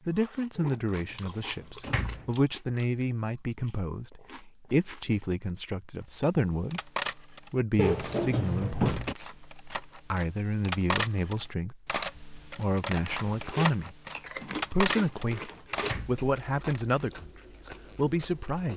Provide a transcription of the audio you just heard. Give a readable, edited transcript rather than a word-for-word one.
The difference in the duration of the ships of which the navy might be composed, if chiefly constructed of southern wood, would be of signal importance, either in the view of naval strength or of national economy. A person acquainted with what happens in other countries will be surprised